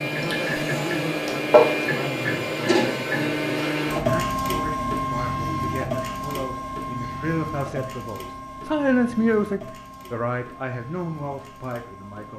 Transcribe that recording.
Real facet of Silence music. The right I have known was piped with the microphone.